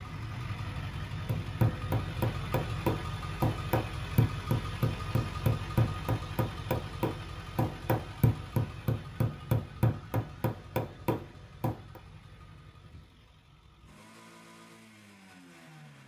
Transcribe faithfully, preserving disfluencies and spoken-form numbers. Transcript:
(no speech)